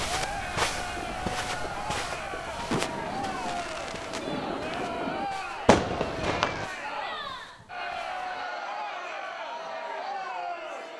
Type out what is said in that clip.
(no speech)